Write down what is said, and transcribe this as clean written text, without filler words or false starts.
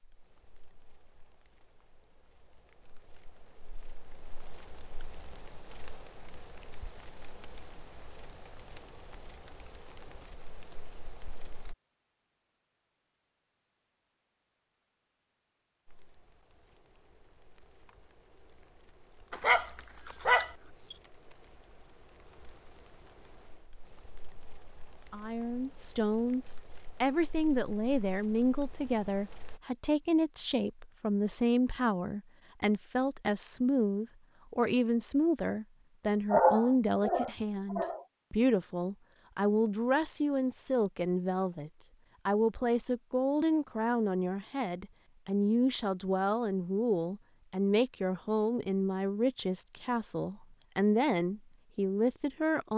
Iron, stones, everything that lay there mingled together, had taken its shape from the same power, and felt as smooth, or even smoother, than her own delicate hand. Beautiful, I will dress you in silk and velvet. I will place a golden crown on your head, and you shall dwell and rule, and make your home in my richest castle. And then he lifted her